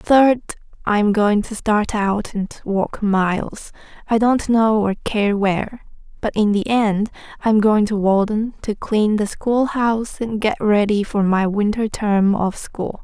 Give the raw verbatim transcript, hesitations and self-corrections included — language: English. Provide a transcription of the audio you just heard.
Third, I'm going to start out and walk miles. I don't know or care where. But in the end, I'm going to Walden to clean the schoolhouse and get ready for my winter term of school.